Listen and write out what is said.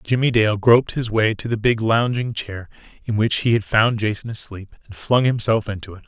Jimmie Dale groped his way to the big lounging chair in which he had found Jason asleep and flung himself into it.